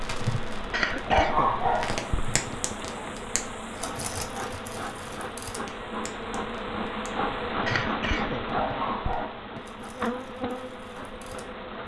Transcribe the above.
(no speech)